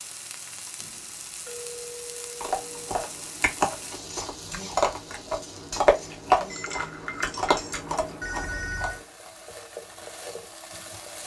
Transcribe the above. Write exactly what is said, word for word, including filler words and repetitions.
(no speech)